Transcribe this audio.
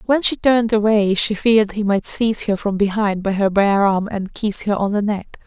When she turned away, she feared he might seize her from behind by her bare arm and kiss her on the neck.